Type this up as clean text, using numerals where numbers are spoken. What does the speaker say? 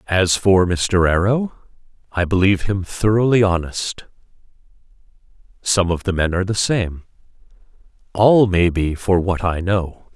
As for Mr. Arrow, I believe him thoroughly honest. Some of the men are the same. All may be, for what I know.